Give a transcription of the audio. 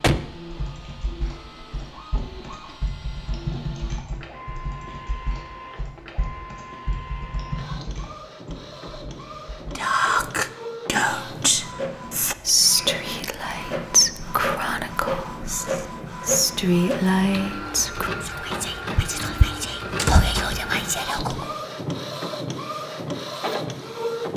Dark Goat. Streetlight Chronicles. Streetlight.